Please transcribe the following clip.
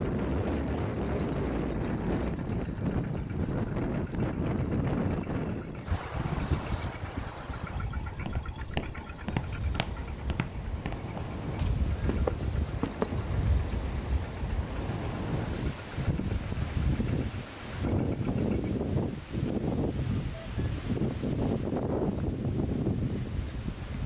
(no speech)